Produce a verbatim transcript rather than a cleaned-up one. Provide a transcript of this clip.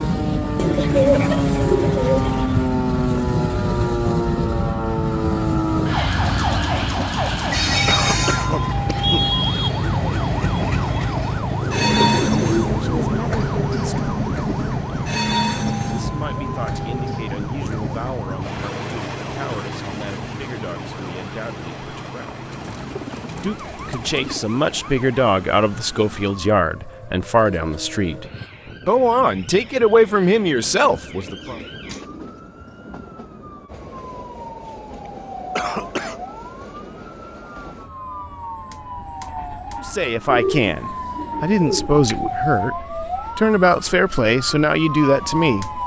She was never big and strong to come out. This might be thought to indicate unusual valor on the part of Duke, but cowardice on that of the bigger dogs whom he undoubtedly put to ground. Duke could chase a much bigger dog out of the Schofields' yard and far down the street. Go on, take it away from him yourself, was the prompt. Say if I can. I didn't suppose it would hurt. Turnabout's fair play, so now you do that to me.